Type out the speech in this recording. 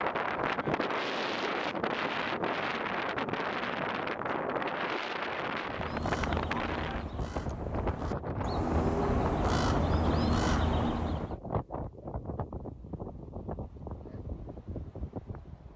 (no speech)